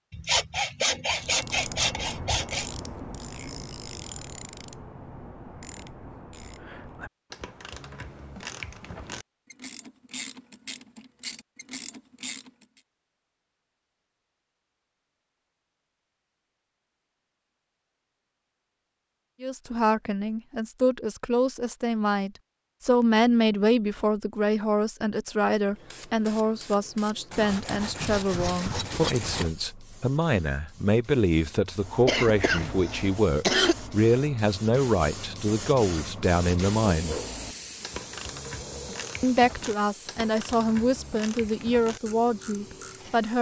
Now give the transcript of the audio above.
Used to hearkening, and stood as close as they might. So men made way before the grey horse and its rider, and the horse was much spent and travel-worn. For instance, a miner may believe that the corporation for which he works really has no right to the gold down in the mine. He came back to us, and I saw him whisper into the ear of the war duke, but